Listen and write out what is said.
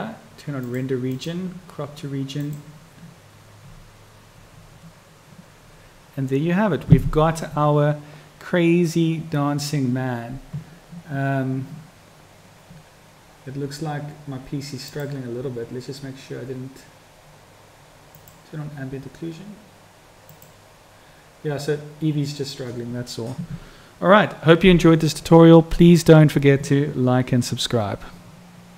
turn on render region, crop to region. And there you have it. We've got our crazy dancing man. It looks like my PC is struggling a little bit. Let's just make sure I didn't turn on ambient occlusion. Yeah, so Eevee's just struggling, that's all. All right, hope you enjoyed this tutorial. Please don't forget to like and subscribe.